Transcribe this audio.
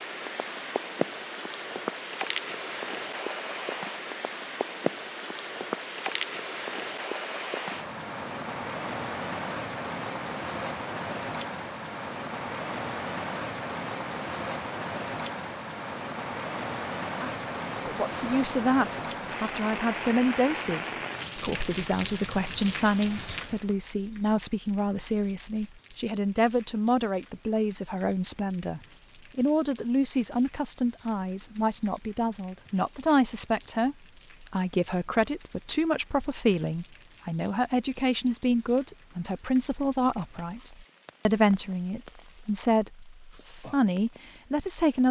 What's the use of that, after I've had so many doses? Of course it is out of the question, Fanny, said Lucy, now speaking rather seriously. She had endeavoured to moderate the blaze of her own splendour, in order that Lucy's unaccustomed eyes might not be dazzled. Not that I suspect her. I give her credit for too much proper feeling. I know her education has been good, and her principles are upright. Instead of entering it, and said, Fanny, let us take another